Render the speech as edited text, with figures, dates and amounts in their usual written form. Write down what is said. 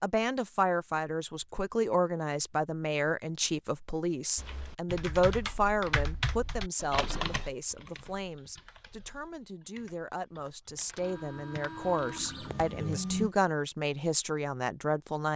A band of firefighters was quickly organized by the mayor and chief of police, and the devoted firemen put themselves in the face of the flames, determined to do their utmost to stay them in their course. And his 2 gunners made history on that dreadful night.